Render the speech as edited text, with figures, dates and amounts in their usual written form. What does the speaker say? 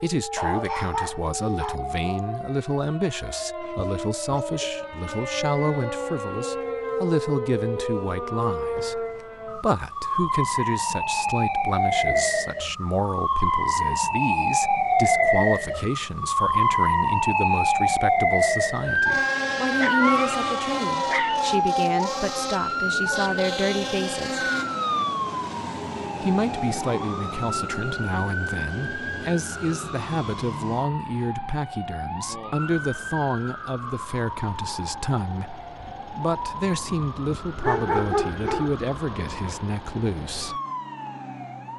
It is true the Countess was a little vain, a little ambitious, a little selfish, a little shallow and frivolous, a little given to white lies. But who considers such slight blemishes, such moral pimples as these, disqualifications for entering into the most respectable society? "Why didn't you meet us at the train?" she began, but stopped as she saw their dirty faces. He might be slightly recalcitrant now and then, as is the habit of long-eared pachyderms under the thong of the fair Countess's tongue, but there seemed little probability that he would ever get his neck loose.